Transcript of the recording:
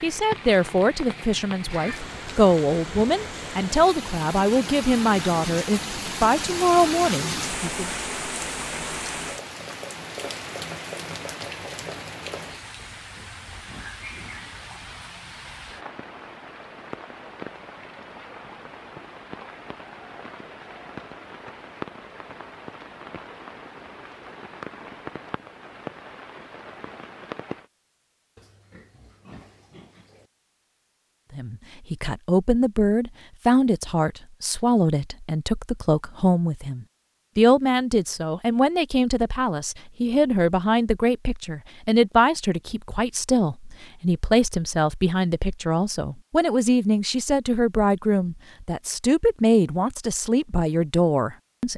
He said, therefore, to the fisherman's wife, "Go, old woman, and tell the crab I will give him my daughter if by tomorrow morning he can..." He cut open the bird, found its heart, swallowed it, and took the cloak home with him. The old man did so, and when they came to the palace, he hid her behind the great picture, and advised her to keep quite still. And he placed himself behind the picture also. When it was evening, she said to her bridegroom, "That stupid maid wants to sleep by your door."